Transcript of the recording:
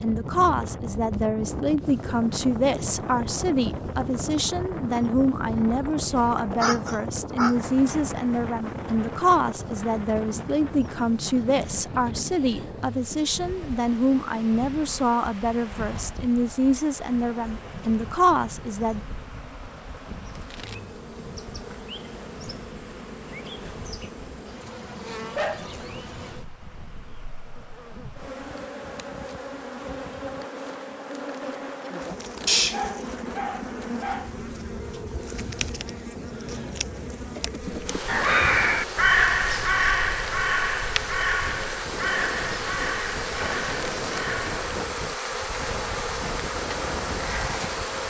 And the cause is that there is lately come to this our city a physician than whom I never saw a better versed in diseases and their remedy. And the cause is that there is lately come to this our city a physician than whom I never saw a better versed in diseases and their remedy. And the cause is that